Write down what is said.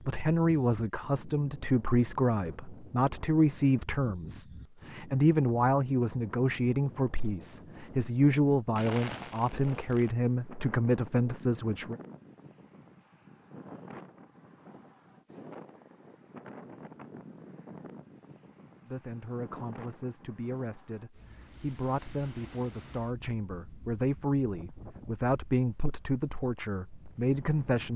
But Henry was accustomed to prescribe, not to receive terms, and even while he was negotiating for peace, his usual violence often carried him to commit offences which Elizabeth and her accomplices to be arrested. He brought them before the Star Chamber, where they freely, without being put to the torture, made confession